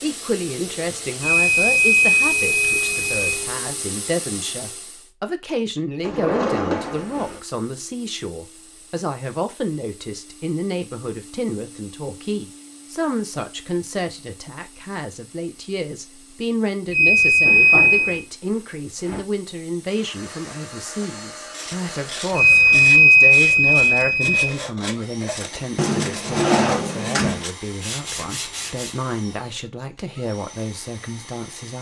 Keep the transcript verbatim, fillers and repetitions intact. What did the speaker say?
Equally interesting, however, is the habit which the bird has in Devonshire of occasionally going down to the rocks on the seashore, as I have often noticed in the neighbourhood of Teignmouth and Torquay. Some such concerted attack has of late years been rendered necessary by the great increase in the winter invasion from overseas. Yes, of course. In these days, no American gentleman within his attempts to distinguish forever would be without one. Don't mind, I should like to hear what those circumstances are.